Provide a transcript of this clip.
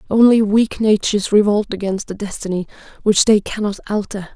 Only weak natures revolt against the destiny which they cannot alter.